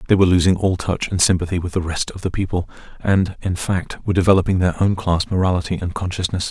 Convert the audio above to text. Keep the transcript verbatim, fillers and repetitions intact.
They were losing all touch and sympathy with the rest of the people, and, in fact, were developing their own class morality and consciousness.